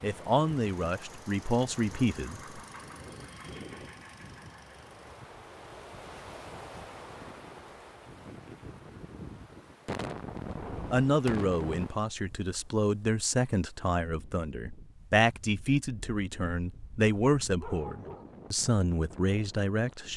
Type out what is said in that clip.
If on they rushed, repulse repeated. Another row in posture to explode their second tire of thunder. Back defeated to return, they were abhorred. Sun with rays direct